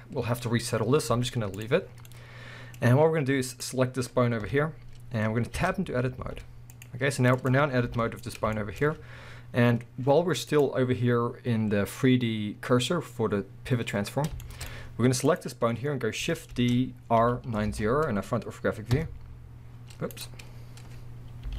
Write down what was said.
we'll have to resettle this, so I'm just going to leave it. And what we're going to do is select this bone over here, and we're going to tab into edit mode. Okay, so now we're in edit mode of this bone over here. And while we're still over here in the 3D cursor for the pivot transform, we're going to select this bone here and go Shift D R90 in our front orthographic view. Oops.